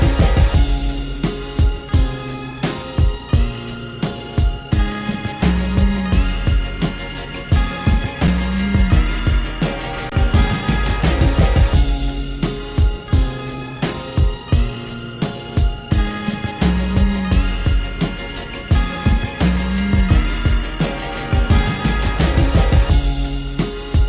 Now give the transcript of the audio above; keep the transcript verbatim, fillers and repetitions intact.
(no speech)